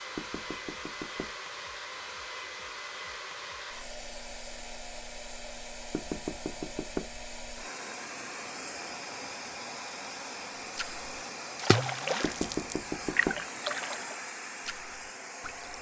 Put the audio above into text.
(no speech)